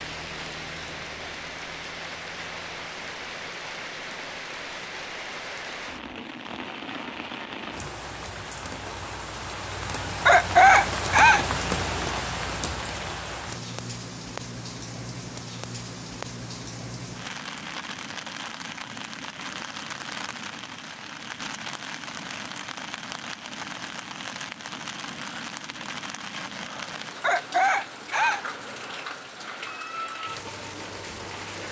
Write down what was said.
(no speech)